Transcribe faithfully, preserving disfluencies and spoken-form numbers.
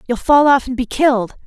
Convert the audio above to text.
You'll fall off and be killed.